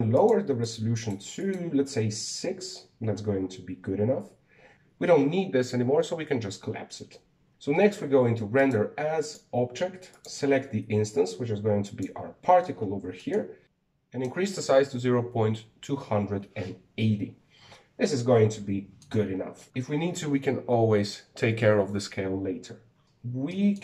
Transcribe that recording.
Lower the resolution to, let's say, 6. That's going to be good enough. We don't need this anymore, so we can just collapse it. So next we're going to render as object, select the instance, which is going to be our particle over here, and increase the size to 0.280. This is going to be good enough. If we need to, we can always take care of the scale later. We